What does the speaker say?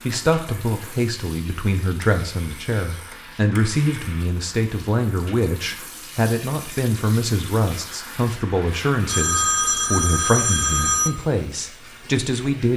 She stuffed the book hastily between her dress and the chair, and received me in a state of languor which, had it not been for Mrs. Rust's comfortable assurances, would have frightened me in place, just as we did